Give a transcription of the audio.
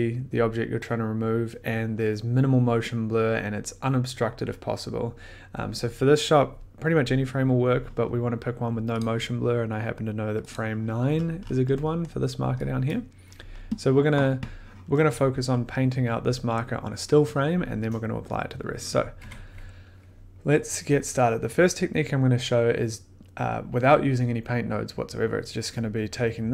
the object you're trying to remove, and there's minimal motion blur and it's unobstructed if possible. So for this shot, pretty much any frame will work, but we want to pick one with no motion blur, and I happen to know that frame 9 is a good one for this marker down here. So we're gonna focus on painting out this marker on a still frame, and then we're going to apply it to the rest. So let's get started. The first technique I'm going to show is without using any paint nodes whatsoever. It's just going to be taking